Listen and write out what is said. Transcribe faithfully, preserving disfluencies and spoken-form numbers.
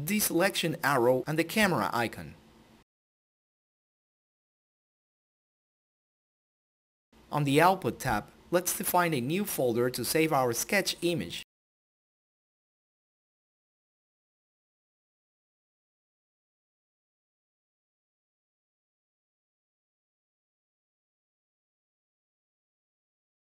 the selection arrow and the camera icon. On the Output tab, let's define a new folder to save our sketch image.